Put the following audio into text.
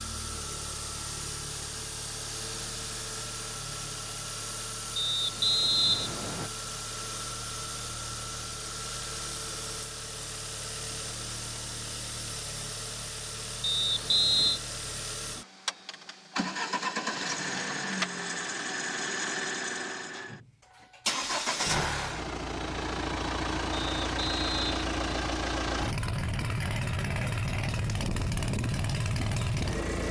(no speech)